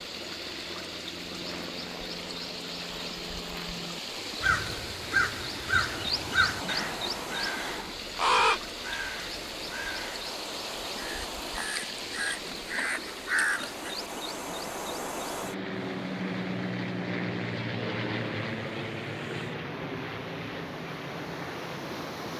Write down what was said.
(no speech)